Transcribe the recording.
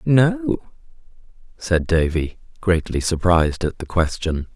"No," said Davy, greatly surprised at the question.